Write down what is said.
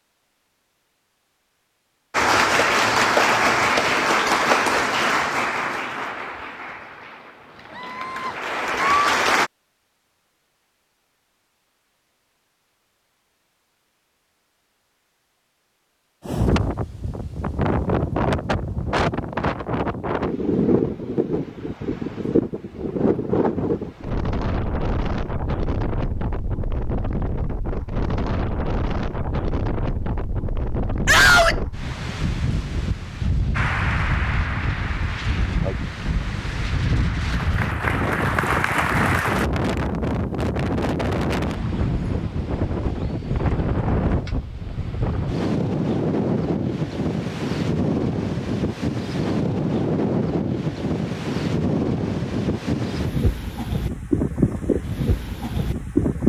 (no speech)